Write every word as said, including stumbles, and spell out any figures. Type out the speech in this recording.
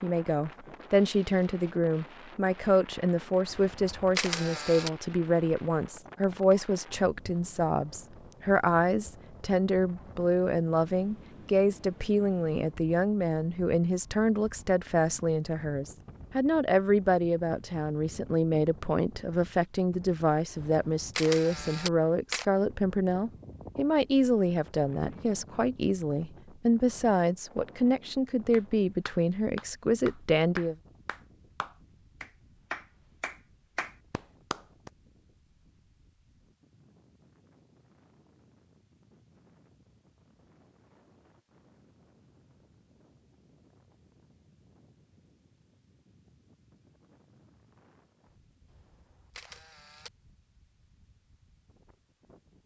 You may go." Then she turned to the groom. "My coach and the four swiftest horses in the stable, to be ready at once." Her voice was choked in sobs. Her eyes, tender, blue, and loving, gazed appealingly at the young man, who in his turn looked steadfastly into hers. Had not everybody about town recently made a point of affecting the device of that mysterious and heroic Scarlet Pimpernel? He might easily have done that, yes, quite easily. And besides, what connection could there be between her exquisite dandy of